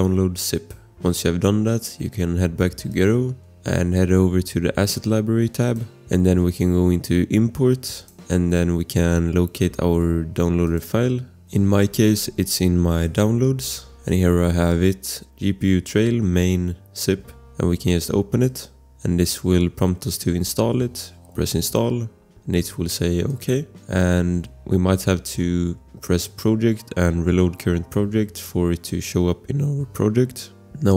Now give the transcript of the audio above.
download zip. Once you have done that, you can head back to Gero and head over to the asset library tab, and then we can go into import, and then we can locate our downloaded file. In my case, it's in my downloads, and here I have it, GPU trail main zip, and we can just open it, and this will prompt us to install it. Press install, and it will say OK, and we might have to press project and reload current project for it to show up in our project.